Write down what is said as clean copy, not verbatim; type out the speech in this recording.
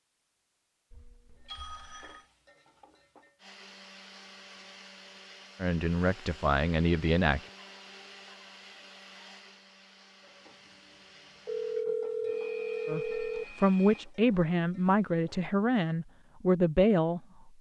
And in rectifying any of the inaccuracies. From which Abraham migrated to Haran, where the Baal